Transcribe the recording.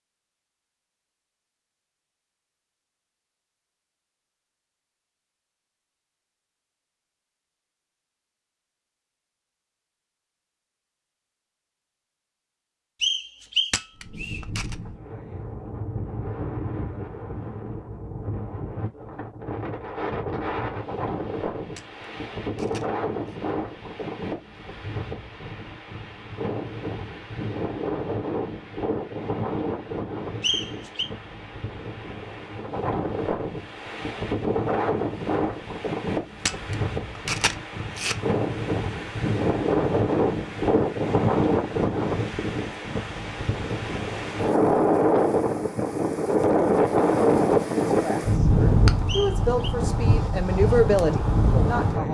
Built for speed and maneuverability, not